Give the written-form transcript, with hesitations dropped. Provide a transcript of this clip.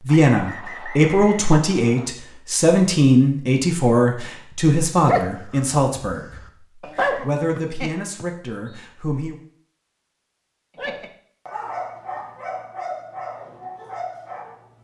Vienna, April 28, 1784, to his father in Salzburg. Whether the pianist Richter, whom he...